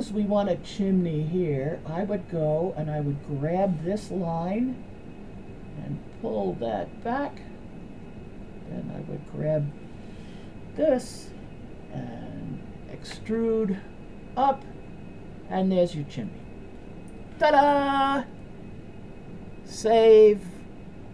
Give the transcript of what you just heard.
we want a chimney here, I would go and I would grab this line and pull that back. Then I would grab this and extrude up, and there's your chimney. Ta-da! Save.